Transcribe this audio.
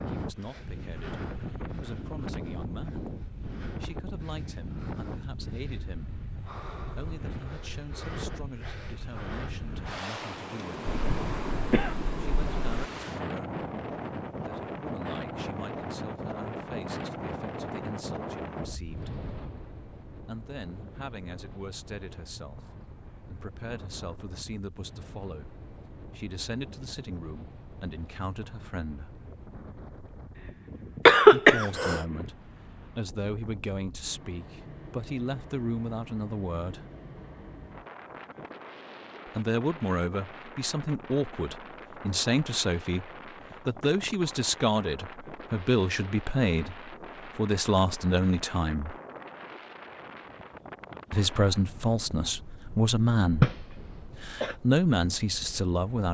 He was not pig-headed. He was a promising young man. She could have liked him, and perhaps aided him, only that he had shown so strong a determination to have nothing to do with her. She went direct to her room, that, womanlike, she might consult her own face as to the effects of the insult she had received. And then, having, as it were, steadied herself, and prepared herself for the scene that was to follow, she descended to the sitting-room and encountered her friend. He paused a moment, as though he were going to speak, but he left the room without another word. And there would, moreover, be something awkward in saying to Sophie that though she was discarded, her bill should be paid, for this last and only time. His present falseness was a man. No man ceases to love without